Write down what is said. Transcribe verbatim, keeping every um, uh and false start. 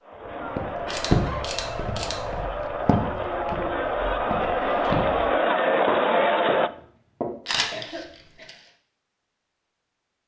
(no speech)